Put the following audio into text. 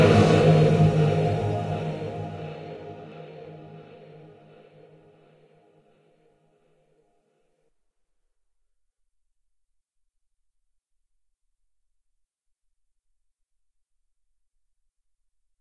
(no speech)